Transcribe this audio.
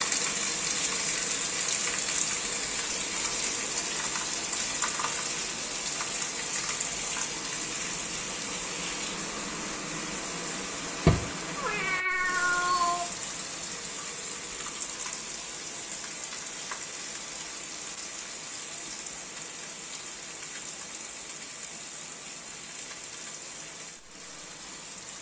(no speech)